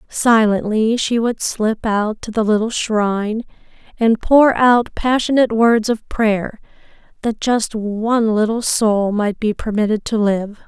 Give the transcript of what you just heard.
Silently she would slip out to the little shrine and pour out passionate words of prayer that just one little soul might be permitted to live.